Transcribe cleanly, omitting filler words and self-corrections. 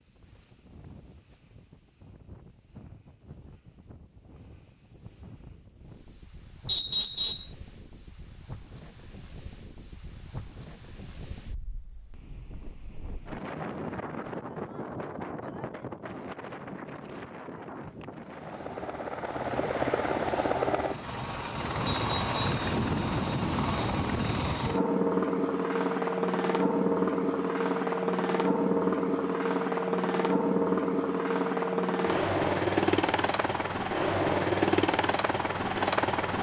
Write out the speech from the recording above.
(no speech)